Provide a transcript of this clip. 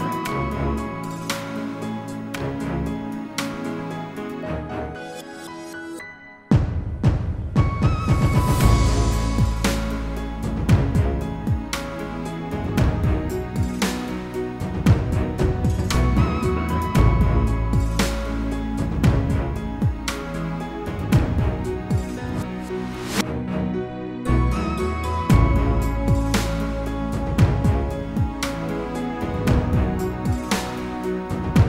(no speech)